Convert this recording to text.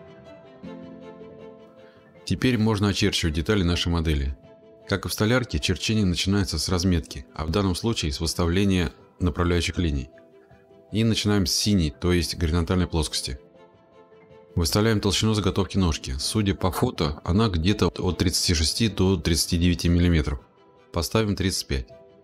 Теперь можно очерчивать детали нашей модели. Как и в столярке, черчение начинается с разметки, а в данном случае с выставления направляющих линий. И начинаем с синей, то есть горизонтальной плоскости. Выставляем толщину заготовки ножки. Судя по фото, она где-то от 36 до 39 мм. Поставим 35.